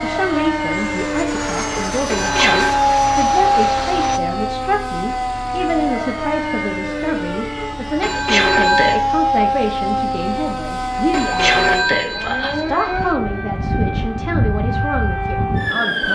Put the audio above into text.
For some reason, the architect in building the house had gently placed there what struck me, even in the surprise of the discovery, as the next few stages of a conflagration to gain headway. Really, Alice, stop pounding that switch and tell me what is wrong with you.